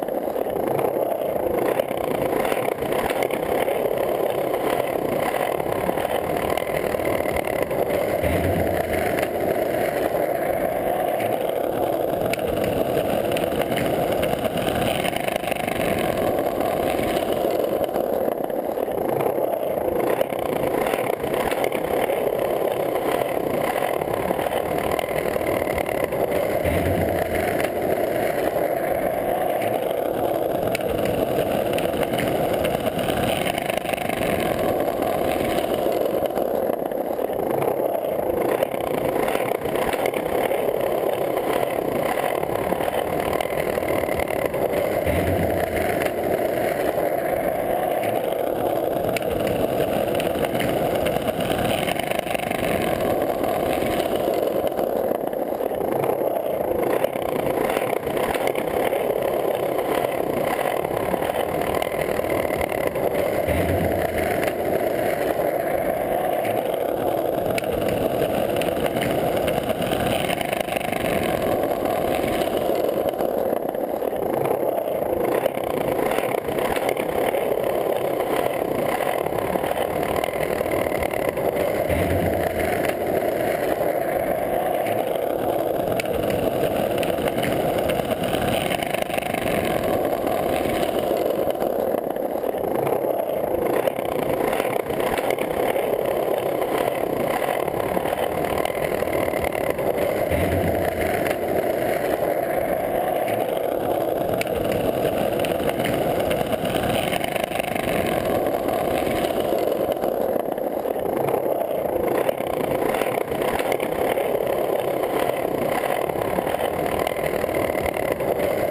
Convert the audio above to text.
(no speech)